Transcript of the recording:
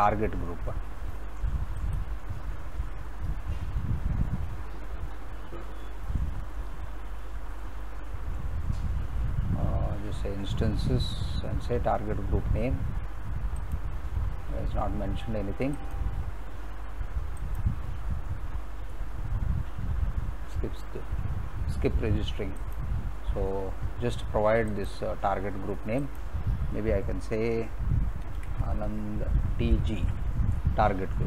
Target group. Just say instances and say target group name. It's not mentioned anything. Skip registering. So just provide this target group name. Maybe I can say Anand TG target group.